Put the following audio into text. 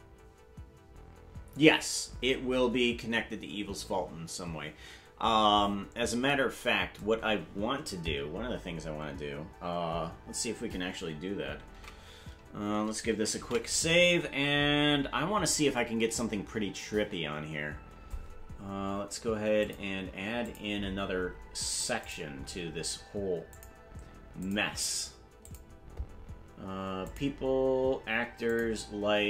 Yes, it will be connected to Evil's Fault in some way. As a matter of fact, what I want to do, one of the things I want to do, let's see if we can actually do that. Let's give this a quick save, and I want to see if I can get something pretty trippy on here. Let's go ahead and add in another section to this whole mess. People, actors, light.